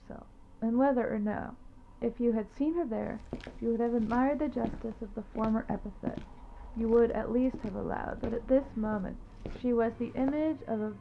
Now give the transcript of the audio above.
So, and whether or no, if you had seen her there, you would have admired the justice of the former epithet. You would at least have allowed that at this moment she was the image of a